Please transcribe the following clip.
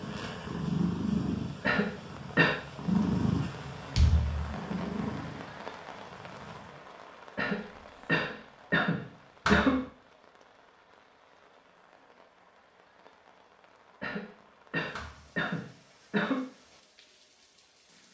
(no speech)